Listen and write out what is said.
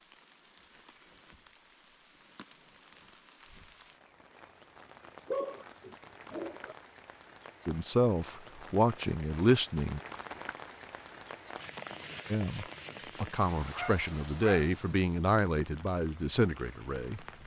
Himself, watching and listening. Yeah. A common expression of the day for being annihilated by the disintegrator ray.